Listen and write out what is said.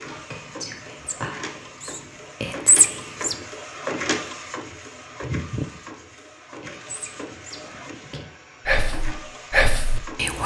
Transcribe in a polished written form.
It sees me. It sees me.